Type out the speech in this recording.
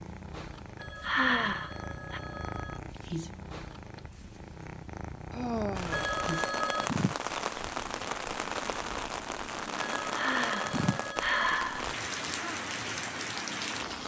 (no speech)